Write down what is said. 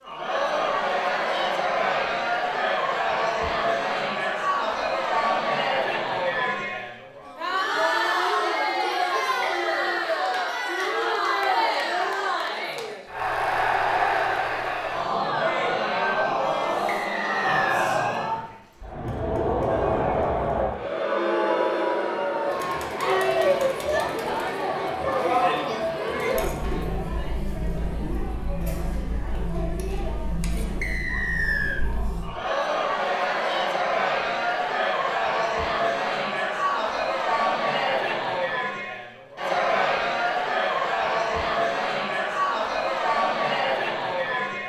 (no speech)